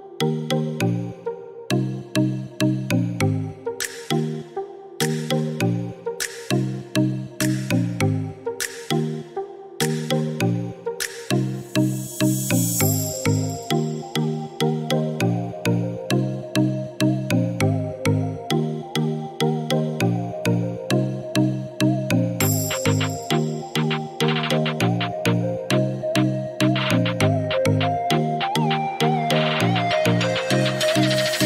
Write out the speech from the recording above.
(no speech)